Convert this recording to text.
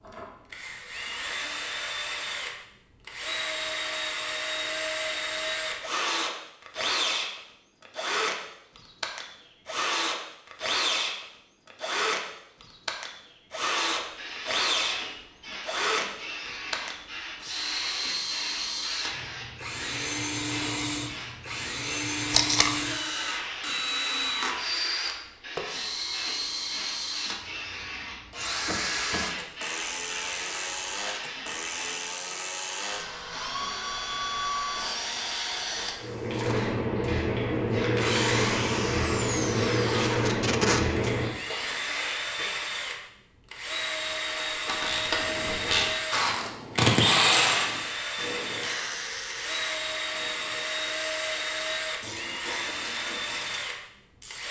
(no speech)